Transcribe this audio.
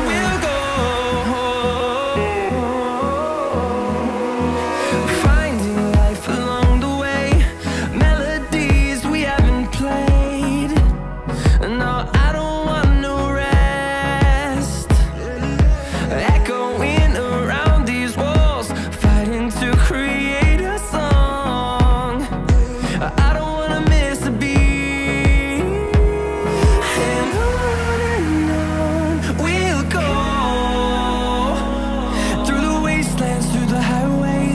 we'll go. Finding life along the way, melodies we haven't played. No, I don't want no rest. Echoing around these walls, fighting to create a song. I don't wanna miss a beat. And on we'll go, through the wastelands, through the highways.